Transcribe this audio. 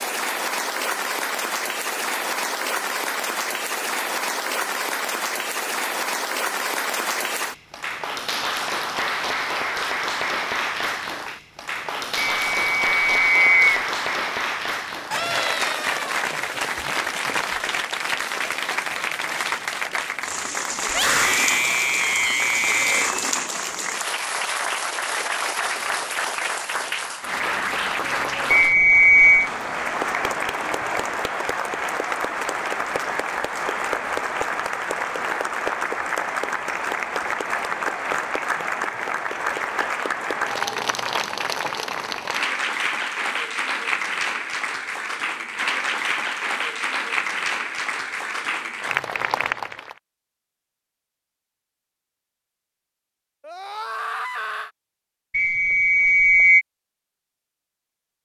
(no speech)